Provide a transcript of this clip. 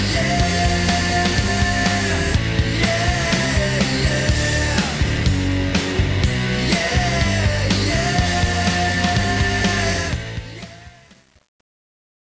(no speech)